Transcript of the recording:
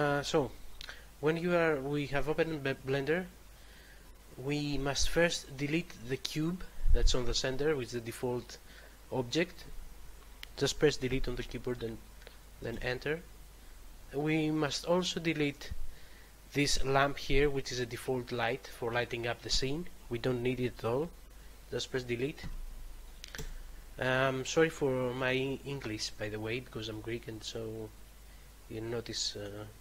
So when we have opened Blender, we must first delete the cube that's on the center, which is the default object. Just press delete on the keyboard and then enter. We must also delete this lamp here, which is a default light for lighting up the scene. We don't need it at all. Just press delete. Sorry for my English, by the way, because I'm Greek, and so you notice